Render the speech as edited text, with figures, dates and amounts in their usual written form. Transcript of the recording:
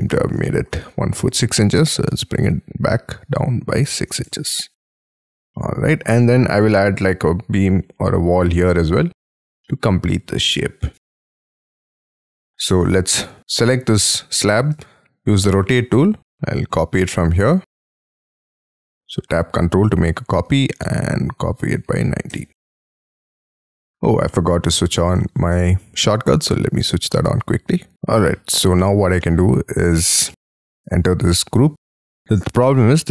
I've made it 1 foot 6 inches. So let's bring it back down by 6 inches. Alright, and then I will add like a beam or a wall here as well to complete the shape. So let's select this slab, use the rotate tool. I'll copy it from here. So tap Ctrl to make a copy and copy it by 90. Oh, I forgot to switch on my shortcut, so let me switch that on quickly. Alright, so now what I can do is enter this group. The problem is